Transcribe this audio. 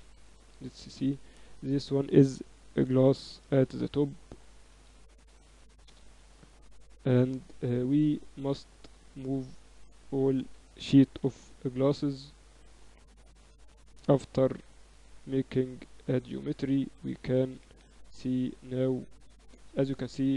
let's see, this one is a glass at the top, and we must move all sheet of glasses. After making a geometry, we can see now, as you can see,